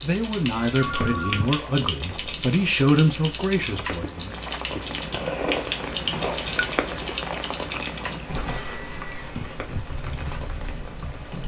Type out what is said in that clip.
They were neither pretty nor ugly, but he showed himself gracious towards them.